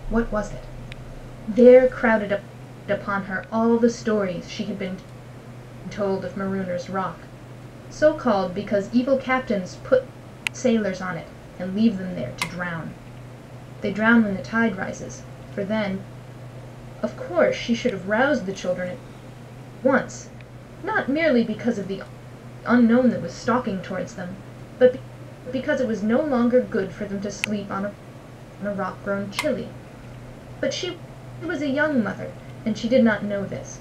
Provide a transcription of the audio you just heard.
What was it? There crowded upon her all the stories she had been told of Marooner's Rock, so called because evil captains put sailors on it and leave them there to drown. They drown when the tide rises, for then, of course, she should have roused the children at once, not merely because of the unknown that was stalking towards them, but because it was no longer good for them to sleep on a rock grown chilly. But she was a young mother, and she did not know this.